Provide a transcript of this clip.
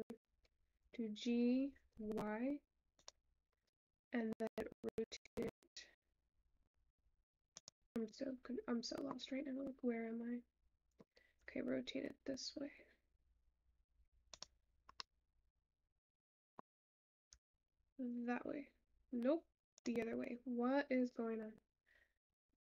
to Gy, and then rotate it. I'm so lost right now. Like, where am I? Okay, rotate it this way. That way. Nope, the other way. What is going on?